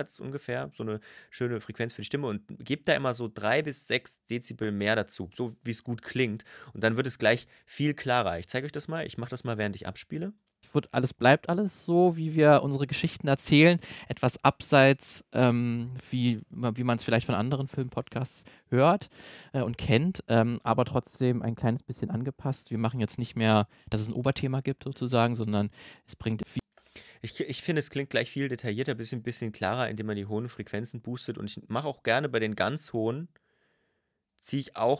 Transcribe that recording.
Hertz ungefähr, so eine schöne Frequenz für die Stimme und gebt da immer so 3 bis 6 Dezibel mehr dazu, so wie es gut klingt. Und dann wird es gleich viel klarer. Ich zeige euch das mal. Ich mache das mal, während ich abspiele. Bleibt alles so, wie wir unsere Geschichten erzählen. Etwas abseits, wie man es vielleicht von anderen Filmpodcasts hört und kennt, aber trotzdem ein kleines bisschen angepasst. Wir machen jetzt nicht mehr, dass es ein Oberthema gibt sozusagen, sondern es bringt viel. Ich finde, es klingt gleich viel detaillierter, ein bisschen klarer, indem man die hohen Frequenzen boostet. Und ich mache auch gerne bei den ganz hohen, ziehe ich auch